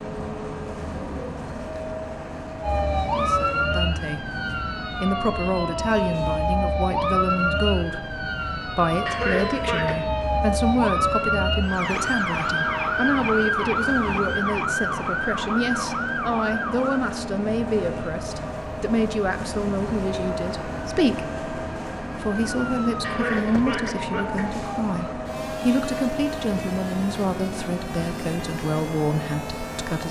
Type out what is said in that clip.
Dante, in the proper old Italian binding of white vellum and gold. By it lay a dictionary, and some words copied out in Margaret's handwriting. And I believe that it was only your innate sense of oppression, yes, I, though a master, may be oppressed, that made you act so nobly as you did. Speak! For he saw her lips quivering almost as if she were going to cry. He looked a complete gentleman in his rather threadbare coat and well-worn hat,